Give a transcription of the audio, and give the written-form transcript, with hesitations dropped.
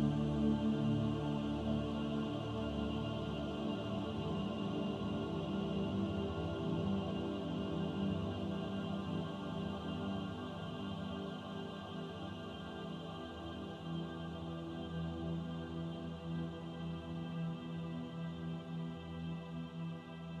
(no speech)